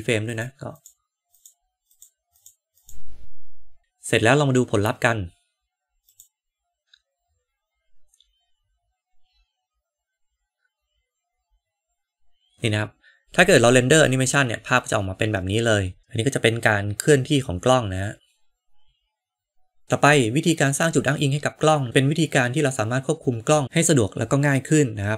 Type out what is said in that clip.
เฟรมด้วยนะก็เสร็จแล้วเรามาดูผลลัพธ์กันนี่นะครับถ้าเกิดเราเรนเดอร์แอนิเมชันเนี่ยภาพจะออกมาเป็นแบบนี้เลยอันนี้ก็จะเป็นการเคลื่อนที่ของกล้องนะฮะต่อไปวิธีการสร้างจุดอ้างอิงให้กับกล้องเป็นวิธีการที่เราสามารถควบคุมกล้องให้สะดวกแล้วก็ง่ายขึ้นนะครับ